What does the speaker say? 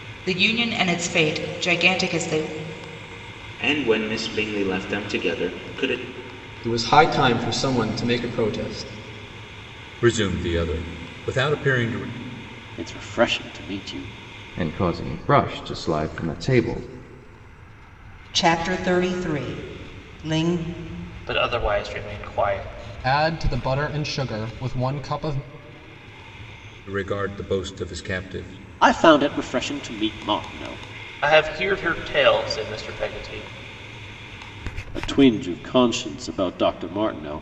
The union and its fate, gigantic as they were. And when Miss Bingley left them together, could it... It was high time for someone to make a protest, resumed the other, without appearing to... It's refreshing to meet you. And causing a brush to slide from the table. Chapter 33. Ling... But otherwise remain quiet. Add to the butter and sugar with 1 cup of... To regard the boast of his captive. I found it refreshing to meet Martineau. I have heard her tale, said Mr. Peggotty. A twinge of conscience about Dr. Martineau.